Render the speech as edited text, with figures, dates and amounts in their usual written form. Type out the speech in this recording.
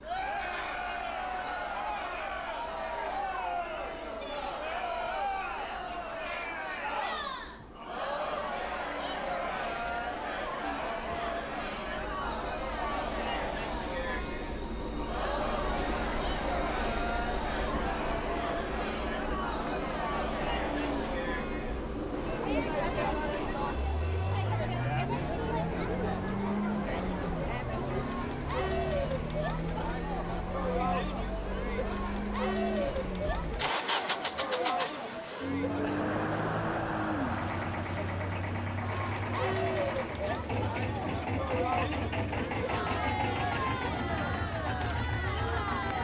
(no speech)